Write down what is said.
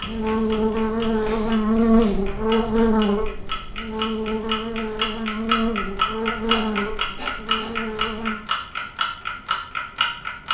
(no speech)